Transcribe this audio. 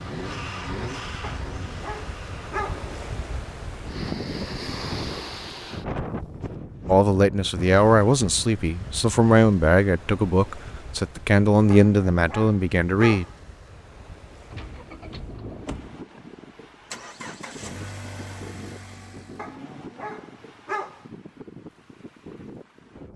All the lateness of the hour, I wasn't sleepy, so from my own bag I took a book, set the candle on the end of the mantel, and began to read.